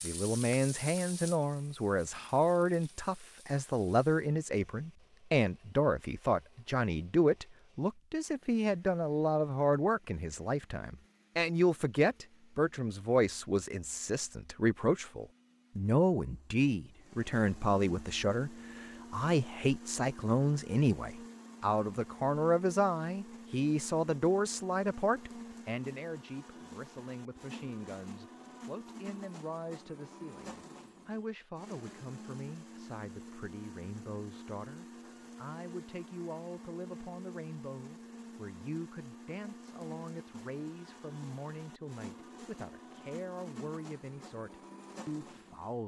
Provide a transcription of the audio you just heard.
The little man's hands and arms were as hard and tough as the leather in his apron, and Dorothy thought Johnny Dooit looked as if he had done a lot of hard work in his lifetime. "And you'll forget?" Bertram's voice was insistent, reproachful. "No, indeed," returned Polly with a shudder. "I hate cyclones anyway." Out of the corner of his eye, he saw the doors slide apart and an air jeep bristling with machine guns float in and rise to the ceiling. "I wish Father would come for me," sighed the pretty Rainbow's daughter. "I would take you all to live upon the rainbow, where you could dance along its rays from morning till night, without a care or worry of any sort. 2,000